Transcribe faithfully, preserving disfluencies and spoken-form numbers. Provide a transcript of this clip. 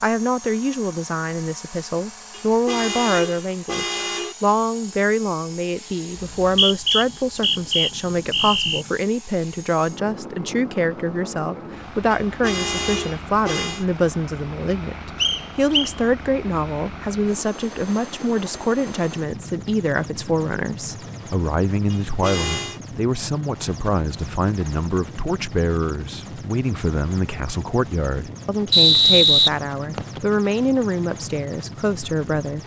I have not their usual design in this epistle, nor will I borrow their language. Long, very long may it be before a most dreadful circumstance shall make it possible for any pen to draw a just and true character of yourself without incurring the suspicion of flattery in the bosoms of the malignant. Fielding's third great novel has been the subject of much more discordant judgments than either of its forerunners. Arriving in the twilight, they were somewhat surprised to find a number of torchbearers waiting for them in the castle courtyard. Seldom came to table at that hour, but remained in a room upstairs, close to her brother.